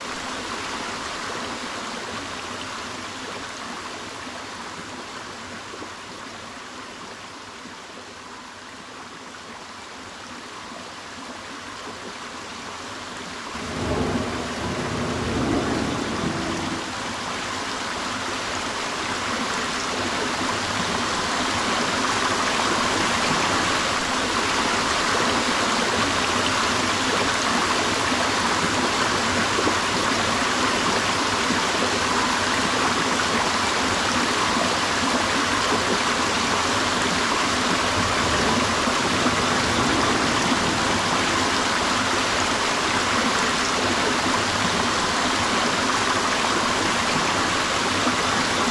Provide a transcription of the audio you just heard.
(no speech)